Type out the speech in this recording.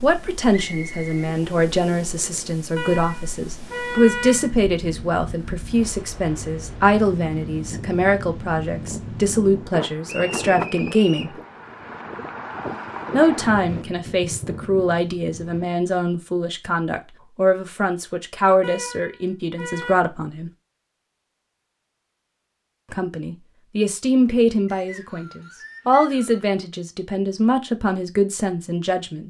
What pretensions has a man toward generous assistance or good offices, who has dissipated his wealth in profuse expenses, idle vanities, chimerical projects, dissolute pleasures, or extravagant gaming? No time can efface the cruel ideas of a man's own foolish conduct, or of affronts which cowardice or impudence has brought upon him. Company, the esteem paid him by his acquaintance. All these advantages depend as much upon his good sense and judgment